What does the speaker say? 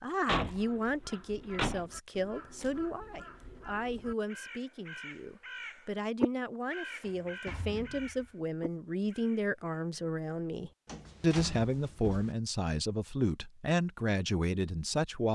Ah, you want to get yourselves killed? So do I who am speaking to you. But I do not want to feel the phantoms of women wreathing their arms around me. It is having the form and size of a flute, and graduated in such